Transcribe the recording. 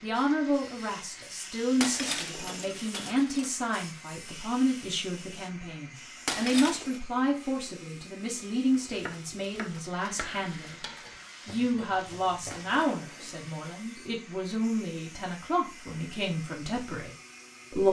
The Honourable Erastus still insisted upon making the anti-sign fight the prominent issue of the campaign, and they must reply forcibly to the misleading statements made in his last handbill. "You have lost an hour," said Morland. "It was only 10 o'clock when we came from Tepere."